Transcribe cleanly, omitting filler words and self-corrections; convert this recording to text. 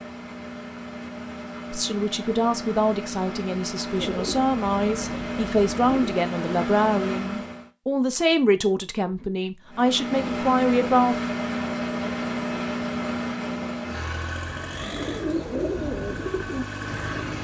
Still which he could ask without exciting any suspicion or surmise, he faced round again on the librarian. "All the same," retorted Campany, "I should make inquiry at Bath."